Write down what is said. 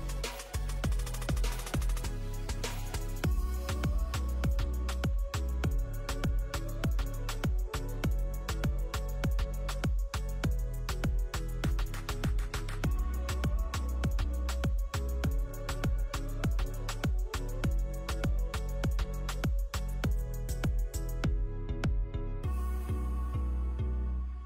(no speech)